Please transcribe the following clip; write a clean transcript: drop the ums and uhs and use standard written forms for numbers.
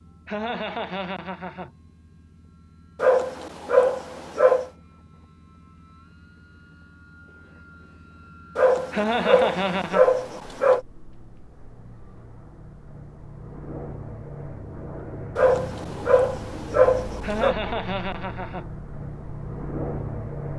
(no speech)